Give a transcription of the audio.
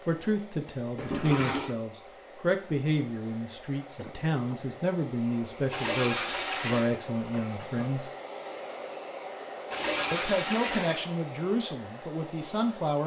For truth to tell, between ourselves, correct behavior in the streets of towns has never been the especial boast of our excellent young friends. It has no connection with Jerusalem, but with the sunflower